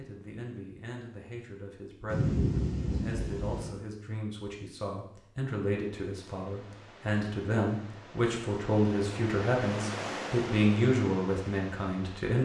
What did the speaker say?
the envy and the hatred of his brethren, as did also his dreams which he saw, and related to his father, and to them, which foretold his future happiness, it being usual with mankind to envy